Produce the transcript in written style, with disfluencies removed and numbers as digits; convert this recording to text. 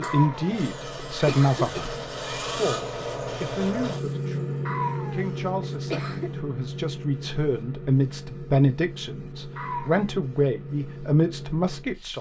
Indeed, said Mazarin, for, if the news was true, King Charles II, who has just returned amidst benedictions, went away amidst musket shots.